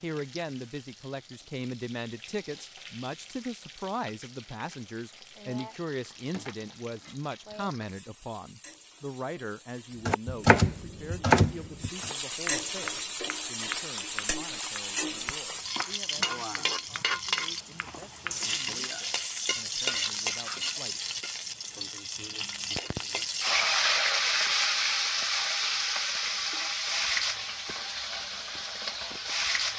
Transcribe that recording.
Here again, the busy collectors came and demanded tickets, much to the surprise of the passengers, and the curious incident was much commented upon. The writer, as you will note, is prepared to reveal the truth of the whole affair in return for a monetary reward. We have already made in the best way possible, and apparently without the slightest. Something serious.